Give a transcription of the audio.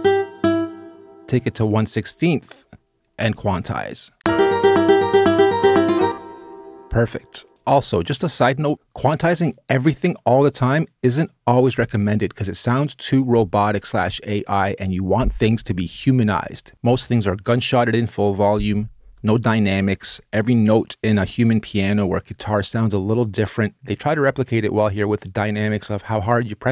Take it to 1/16 and quantize. Perfect. Also, just a side note, quantizing everything all the time isn't always recommended because it sounds too robotic/AI and you want things to be humanized. Most things are gunshotted in full volume, no dynamics. Every note in a human piano or guitar sounds a little different. They try to replicate it well here with the dynamics of how hard you press